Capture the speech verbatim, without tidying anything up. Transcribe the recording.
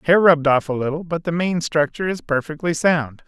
Hair rubbed off a little, but the main structure is perfectly sound.